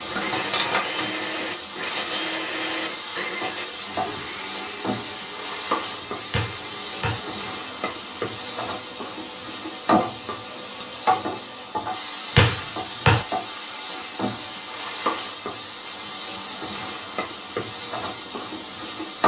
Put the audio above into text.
(no speech)